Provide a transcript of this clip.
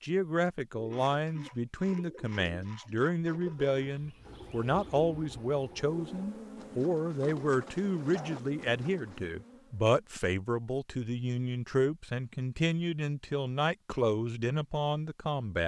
Geographical lines between the commands during the rebellion were not always well chosen, or they were too rigidly adhered to, but favorable to the Union troops and continued until night closed in upon the combat.